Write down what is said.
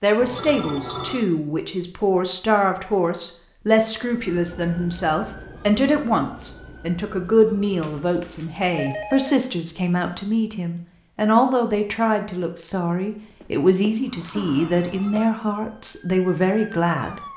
There were stables, too, which his poor starved horse, less scrupulous than himself, entered at once, and took a good meal of oats and hay. Her sisters came out to meet him, and although they tried to look sorry, it was easy to see that in their hearts they were very glad.